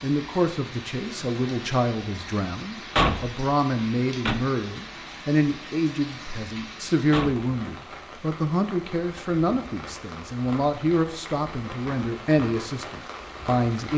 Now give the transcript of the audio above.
In the course of the chase, a little child is drowned, a Brahmin maiden murdered, and an aged peasant severely wounded. But the hunter cares for none of these things, and will not hear of stopping to render any assistance. Finds